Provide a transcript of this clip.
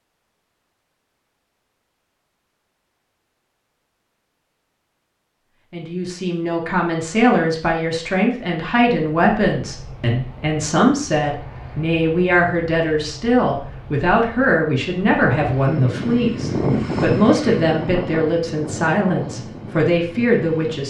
And you seem no common sailors by your strength and height and weapons. And some said, Nay, we are her debtors still. Without her we should never have won the fleece. But most of them bit their lips in silence, for they feared the witch's